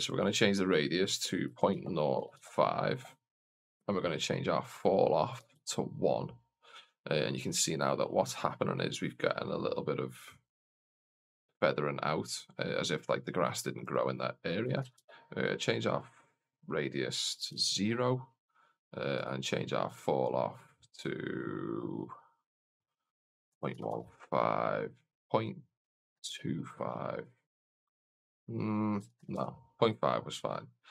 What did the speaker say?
So we're going to change the radius to 0.05, and we're going to change our fall off to 1. And you can see now that what's happening is we've gotten a little bit of feathering out, as if like the grass didn't grow in that area. Change our radius to 0, and change our fall off to 0.15, 0.25. No, 0.5 was fine.